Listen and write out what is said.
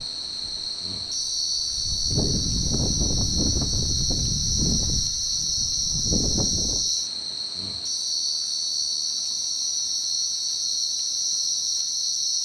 (no speech)